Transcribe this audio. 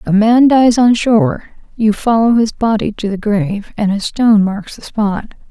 A man dies on shore. You follow his body to the grave, and a stone marks the spot.